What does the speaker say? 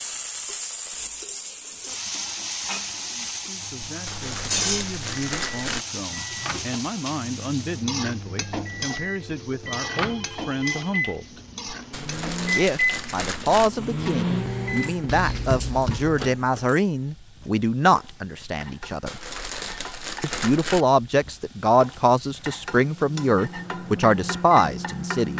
Disaster peculiar beauty all its own, and my mind, unbidden mentally, compares it with our old friend Humboldt. If by the cause of the king you mean that of Monsieur de Mazarin, we do not understand each other. Beautiful objects that God causes to spring from the earth, which are despised in cities,